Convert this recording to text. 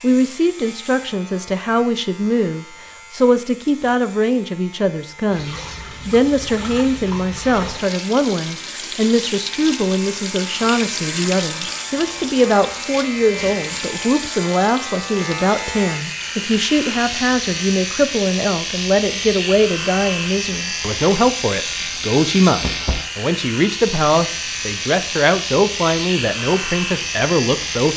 We received instructions as to how we should move so as to keep out of range of each other's guns. Then Mr. Haynes and myself started one way, and Mr. Struble and Mrs. O'Shaughnessy the other. He looks to be about 40 years old, but whoops and laughs like he was about 10. If you shoot haphazard, you may cripple an elk and let it get away to die in misery. There was no help for it. Go she must. And when she reached the palace, they dressed her out so finely that no princess ever looked so